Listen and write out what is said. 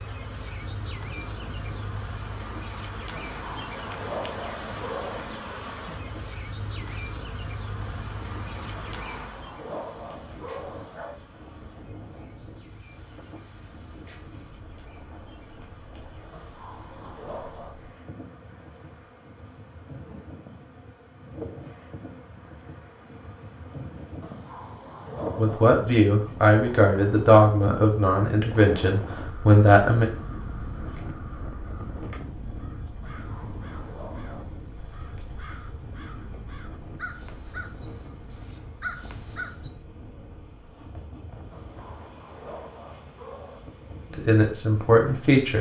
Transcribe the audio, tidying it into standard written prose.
With what view I regarded the dogma of non-intervention when that in its important feature